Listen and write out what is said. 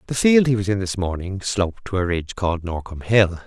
The field he was in this morning sloped to a ridge called Norcombe Hill.